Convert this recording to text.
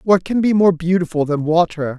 What can be more beautiful than water?